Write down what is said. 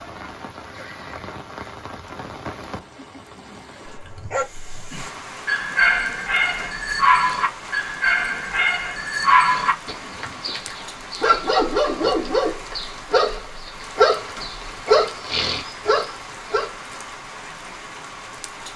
(no speech)